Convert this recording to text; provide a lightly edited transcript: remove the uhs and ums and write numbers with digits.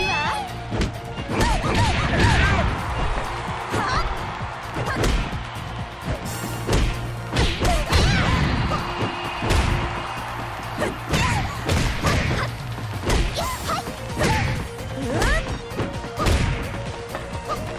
(no speech)